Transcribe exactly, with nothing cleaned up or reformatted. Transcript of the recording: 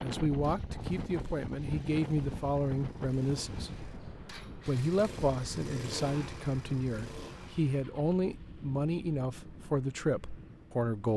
As we walked to keep the appointment, he gave me the following reminiscence. When he left Boston and decided to come to New York, he had only money enough for the trip, corner gold.